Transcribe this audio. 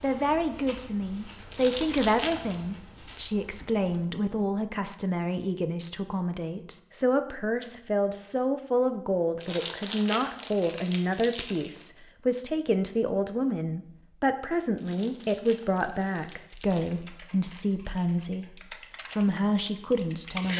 They're very good to me. They think of everything," she exclaimed with all her customary eagerness to accommodate. So a purse filled so full of gold that it could not hold another piece was taken to the old woman, but presently it was brought back. "Go and see Pansy. From her she couldn't turn away."